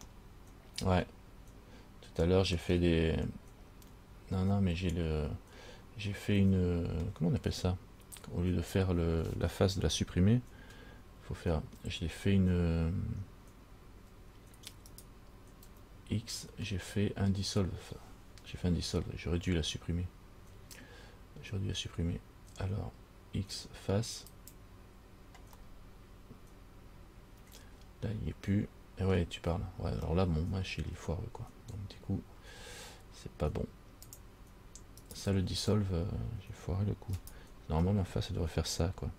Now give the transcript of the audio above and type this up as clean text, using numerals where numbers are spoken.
Ouais. Tout à l'heure, j'ai fait des... Non, mais j'ai fait une... Comment on appelle ça? Au lieu de faire la face, de la supprimer, faut faire... J'ai fait une... X, j'ai fait un dissolve. J'aurais dû la supprimer. Alors, X face. Là, il n'y est plus. Et ouais, tu parles. Ouais, alors là, bon, moi, chez les foireux, quoi. Donc, du coup, c'est pas bon. Ça, le dissolve, j'ai foiré le coup. Normalement, ma face, elle devrait faire ça, quoi.